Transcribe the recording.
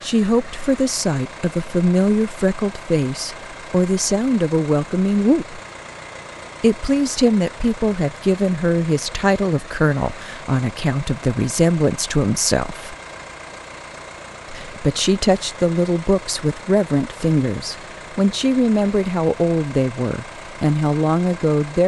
She hoped for the sight of a familiar freckled face or the sound of a welcoming whoop. It pleased him that people had given her his title of colonel on account of the resemblance to himself. But she touched the little books with reverent fingers when she remembered how old they were and how long ago their